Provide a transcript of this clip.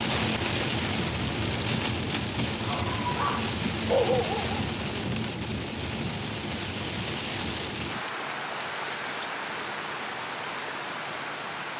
(no speech)